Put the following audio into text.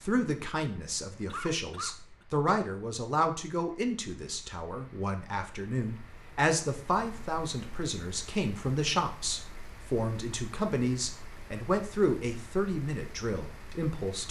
Through the kindness of the officials, the rider was allowed to go into this tower one afternoon as the 5,000 prisoners came from the shops, formed into companies, and went through a 30-minute drill, Impulse